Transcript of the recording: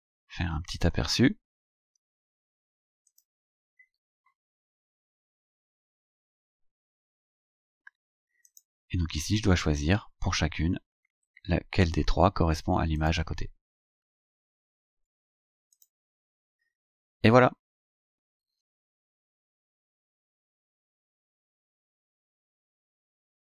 faire un petit aperçu. Et donc ici, je dois choisir pour chacune laquelle des trois correspond à l'image à côté. Et voilà.